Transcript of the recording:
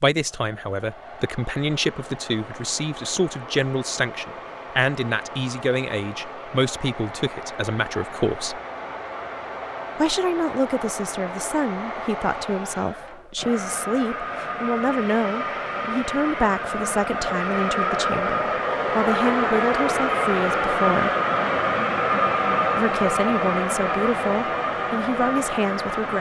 By this time, however, the companionship of the two had received a sort of general sanction, and in that easygoing age, most people took it as a matter of course. Why should I not look at the sister of the sun? He thought to himself. She is asleep, and will never know. And he turned back for the second time and entered the chamber, while the hen wriggled herself free as before. Never kiss any woman so beautiful, and he wrung his hands with regret.